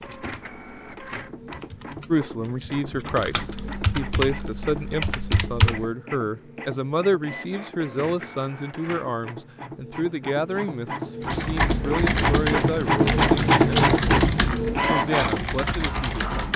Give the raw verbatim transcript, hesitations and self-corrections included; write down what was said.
Jerusalem receives her Christ. He placed a sudden emphasis on the word her, as a mother receives her zealous sons into her arms, and through the gathering mists foreseen the brilliant glory of thy rule, singing as they sing, Hosanna, blessed is he who comes